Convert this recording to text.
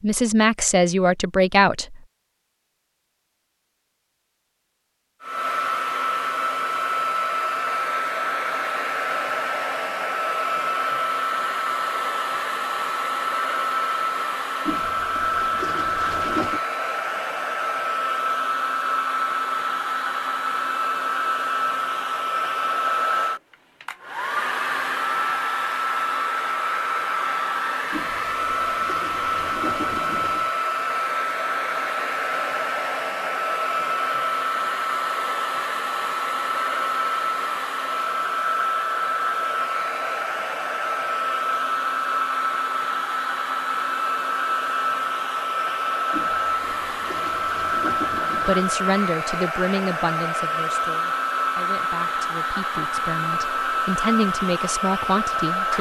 Mrs. Max says you are to break out. But in surrender to the brimming abundance of their store, I went back to repeat the experiment, intending to make a small quantity to